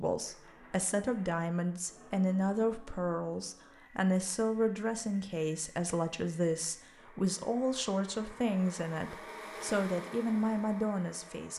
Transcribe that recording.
was a set of diamonds and another of pearls, and a silver dressing case as large as this, with all sorts of things in it, so that even my Madonna's face